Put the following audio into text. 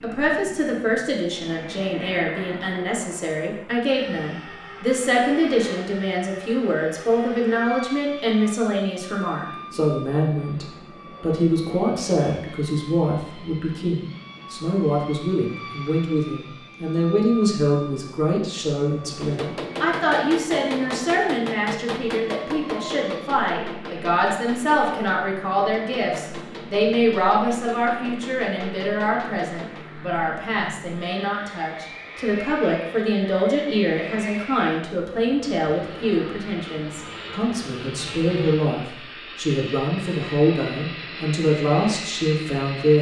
A preface to the first edition of Jane Eyre being unnecessary, I gave none. This second edition demands a few words both of acknowledgement and miscellaneous remark. So the man went, but he was quite sad because his wife would be king. Snow White was willing and went with him, and their wedding was held with great show and splendour. I thought you said in your sermon, Master Peter, that people shouldn't fight. The gods themselves cannot recall their gifts. They may rob us of our future and embitter our present, but our past they may not touch. To the public, for the indulgent ear, it has inclined to a plain tale with few pretensions. Huntsman had spared her life. She had run for the whole day, until at last she had found their